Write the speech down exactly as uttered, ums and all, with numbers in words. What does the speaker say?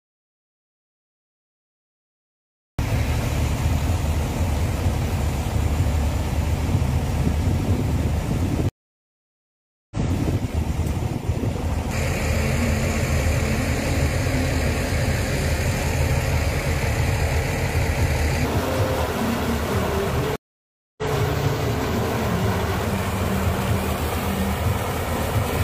(no speech)